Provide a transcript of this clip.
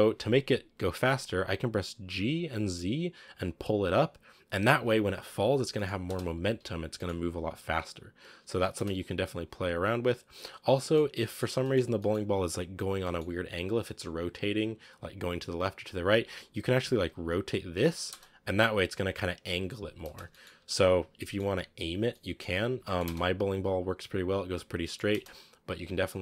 So to make it go faster, I can press G and Z and pull it up. And that way, when it falls, it's going to have more momentum. It's going to move a lot faster. So that's something you can definitely play around with. Also, if for some reason the bowling ball is like going on a weird angle, if it's rotating, like going to the left or to the right, you can actually like rotate this, and that way it's going to kind of angle it more. So if you want to aim it, you can. My bowling ball works pretty well. It goes pretty straight, but you can definitely